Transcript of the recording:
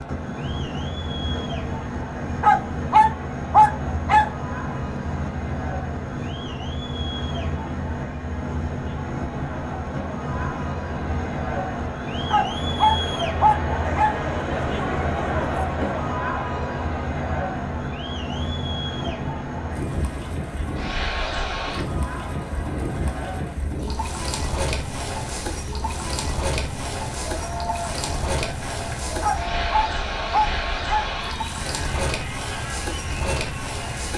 (no speech)